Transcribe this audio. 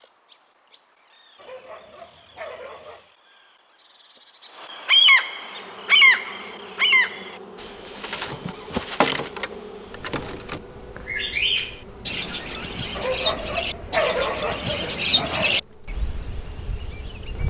(no speech)